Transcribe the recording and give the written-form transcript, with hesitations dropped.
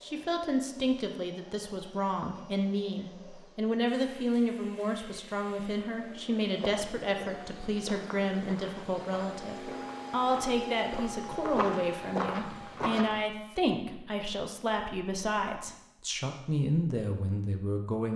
She felt instinctively that this was wrong and mean, and whenever the feeling of remorse was strong within her, she made a desperate effort to please her grim and difficult relative. "I'll take that piece of coral away from you, and I think I shall slap you besides." It struck me in there when they were going